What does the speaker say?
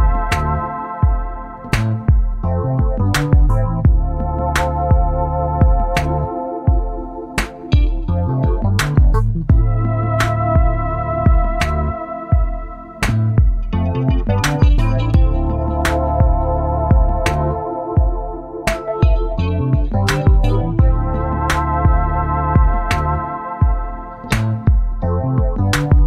(no speech)